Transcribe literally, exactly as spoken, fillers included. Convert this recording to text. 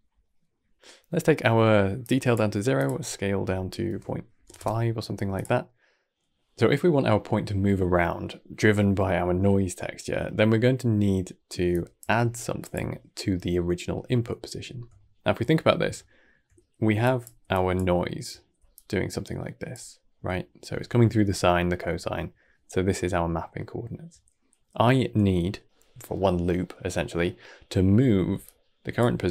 Let's take our detail down to zero, scale down to zero point five or something like that. So if we want our point to move around, driven by our noise texture, then we're going to need to add something to the original input position. Now, if we think about this, we have our noise doing something like this, right? So it's coming through the sine, the cosine. So this is our mapping coordinates. I need, for one loop, essentially, to move the current position